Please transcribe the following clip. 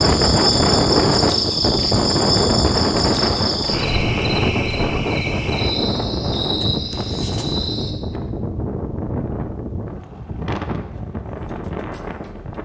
(no speech)